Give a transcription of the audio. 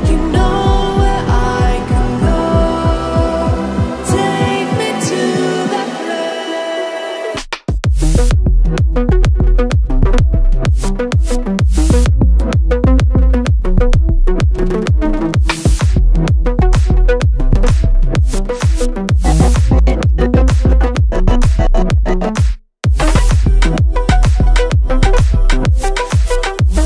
You know where I can go. Take me to that